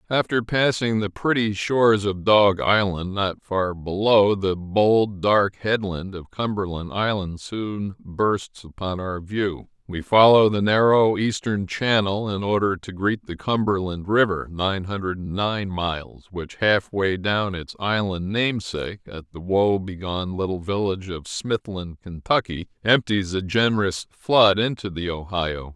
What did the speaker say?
After passing the pretty shores of Dog Island, not far below, the bold, dark headland of Cumberland Island soon bursts upon our view. We follow the narrow eastern channel in order to greet the Cumberland River, 909 miles, which halfway down its island namesake, at the woe-begone little village of Smithland, Kentucky, empties a generous flood into the Ohio.